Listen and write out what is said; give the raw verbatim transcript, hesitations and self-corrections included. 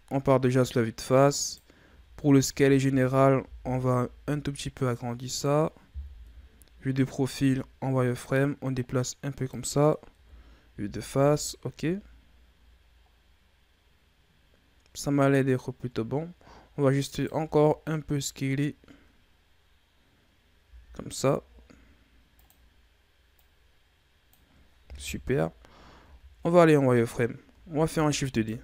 On part déjà sur la vue de face. Pour le scale général, on va un tout petit peu agrandir ça. Vue de profil en wireframe, on déplace un peu comme ça. Vue de face, ok. Ça m'a l'air d'être plutôt bon. On va juste encore un peu scaler. Comme ça. Super. On va aller en wireframe. On va faire un shift D.